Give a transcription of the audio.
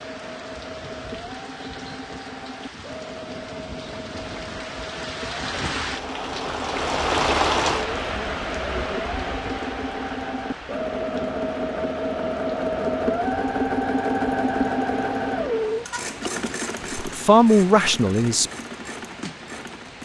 Far more rational in his